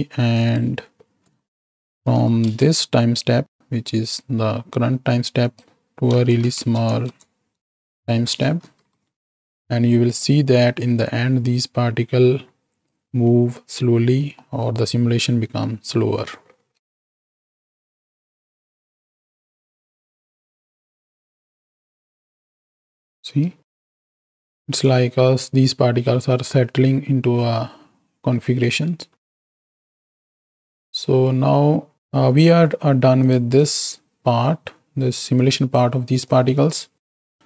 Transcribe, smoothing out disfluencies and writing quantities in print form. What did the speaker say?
and from this time step, which is the current time step, to a really small time step, and you will see that in the end these particles move slowly, or the simulation becomes slower. See, it's like these particles are settling into a configuration. So now we are done with this part, the simulation part of these particles.